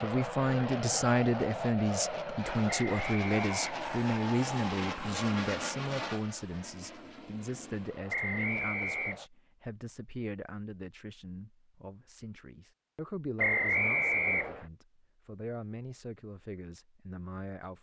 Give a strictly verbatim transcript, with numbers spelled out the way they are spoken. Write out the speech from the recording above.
If we find decided affinities between two or three letters, we may reasonably presume that similar coincidences existed as to many others which have disappeared under the attrition of centuries. The circle below is not significant, for there are many circular figures in the Maya alphabet.